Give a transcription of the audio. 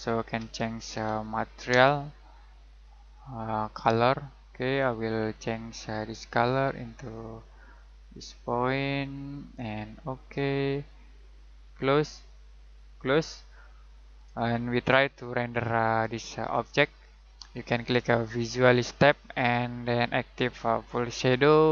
So I can change material color. Okay, I will change this color into this point, and okay, close, and we try to render this object. You can click Visual Step and then active Full Shadow.